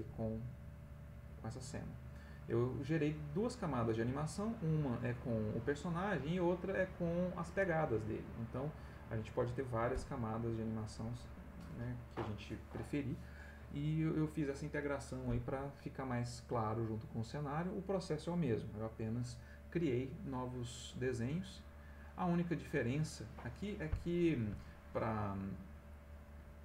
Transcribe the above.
com essa cena. Eu gerei duas camadas de animação, uma é com o personagem e outra é com as pegadas dele. Então a gente pode ter várias camadas de animação, né, que a gente preferir. E eu fiz essa integração aí para ficar mais claro junto com o cenário. O processo é o mesmo, eu apenas criei novos desenhos. A única diferença aqui é que para